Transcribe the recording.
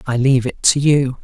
I leave it to you.